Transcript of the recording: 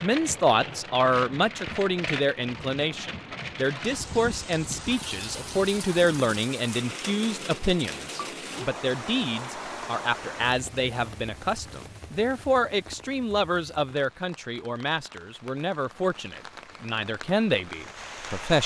Men's thoughts are much according to their inclination, their discourse and speeches according to their learning and infused opinions, but their deeds are after as they have been accustomed. Therefore, extreme lovers of their country or masters were never fortunate, neither can they be. Profession.